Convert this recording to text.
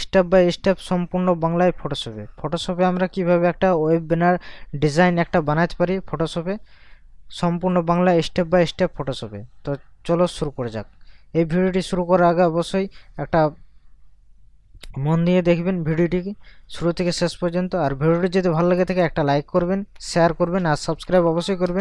Step by step সম্পূর্ণ বাংলায় ফটোশপে আমরা কিভাবে একটা ওয়েব ব্যানার ডিজাইন একটা বানাতে পারি ফটোশপে সম্পূর্ণ বাংলা স্টেপ বাই স্টেপ ফটোশপে। তো চলো শুরু করা যাক। এই ভিডিওটি শুরু করার আগে অবশ্যই একটা মন দিয়ে দেখবেন ভিডিওটিকে শুরু থেকে শেষ পর্যন্ত। আর ভিডিওটি যদি ভালো লাগে থাকে একটা লাইক করবেন, শেয়ার করবেন আর সাবস্ক্রাইব অবশ্যই করবেন।